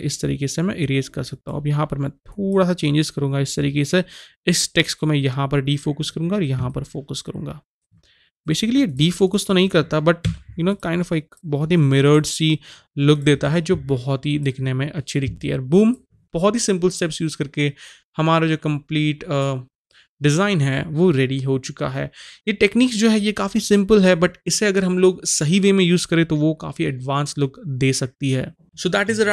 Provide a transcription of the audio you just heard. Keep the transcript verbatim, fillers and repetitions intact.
इस तरीके से मैं इरेज कर सकता हूँ। अब यहाँ पर मैं थोड़ा सा चेंजेस करूँगा, इस तरीके से इस टेक्स्ट को मैं यहाँ पर डीफोकस करूँगा और यहाँ पर फोकस करूँगा। बेसिकली ये डीफोकस तो नहीं करता, but you know kind of एक बहुत ही मिरर्ड सी लुक देता है जो बहुत ही दिखने में अच्छी दिखती है। और बूम, बहुत ही सिंपल स्टेप्स यूज़ करके हमारा जो कंप्लीट डिज़ाइन है वो रेडी हो चुका है। ये टेक्निक्स जो है ये काफ़ी सिंपल है, बट इसे अगर हम लोग सही वे में यूज़ करें तो वो काफ़ी एडवांस लुक दे सकती है। So that is